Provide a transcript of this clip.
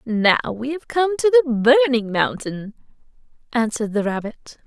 "Now we have come to the Burning Mountain," answered the rabbit.